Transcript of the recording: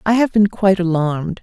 I have been quite alarmed